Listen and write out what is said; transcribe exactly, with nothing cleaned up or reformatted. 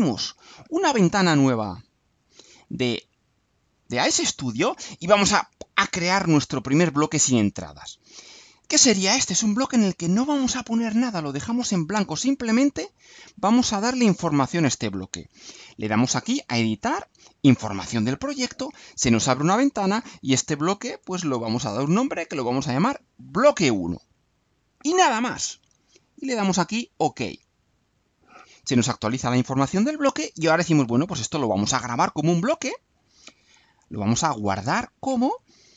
una ventana nueva de, de Ice Studio y vamos a, a crear nuestro primer bloque sin entradas. ¿Qué sería este? Es un bloque en el que no vamos a poner nada, lo dejamos en blanco, simplemente vamos a darle información a este bloque. Le damos aquí a editar, información del proyecto, se nos abre una ventana y este bloque pues lo vamos a dar un nombre que lo vamos a llamar bloque uno. Y nada más. Y le damos aquí OK. Se nos actualiza la información del bloque y ahora decimos, bueno, pues esto lo vamos a grabar como un bloque, lo vamos a guardar como